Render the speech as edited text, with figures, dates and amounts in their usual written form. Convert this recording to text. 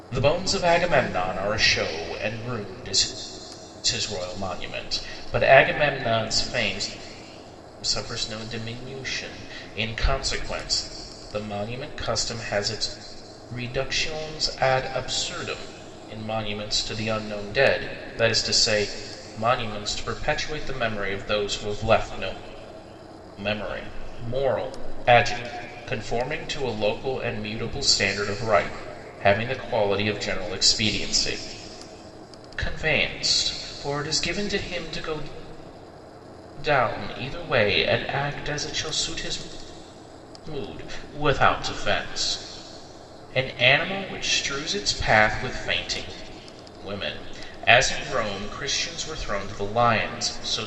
The bones of Agamemnon are a show, and rude is his royal monument. But Agamemnon's fame suffers no diminution. In consequence, the monument custom has its reductions ad absurdum in monuments to the unknown dead, that is to say, monuments to perpetuate the memory of those who have left no memory. Moral adjective, conforming to a local and mutable standard of right, having the quality of general expediency. Conveyanced, for it is given to him to go down either way and act as it shall suit his mood, without offense. An animal which strews its path with fainting women. As in Rome, Christians were thrown to the lions, so